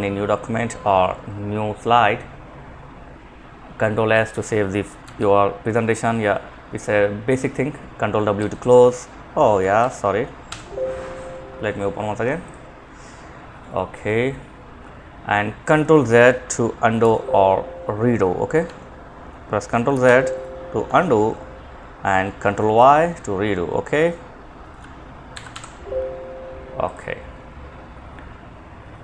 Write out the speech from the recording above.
new document or new slide, Control S to save your presentation. Yeah, it's a basic thing. Control W to close. Oh yeah, sorry, let me open once again. Okay, and Control Z to undo or redo. Okay, press Control Z to undo and Control Y to redo. Okay.